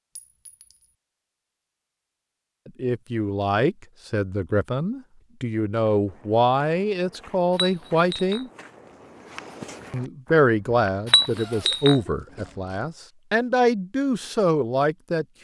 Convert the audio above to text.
"If you like," said the Gryphon. "Do you know why it's called a whiting?" Very glad that it was over at last. "And I do so like that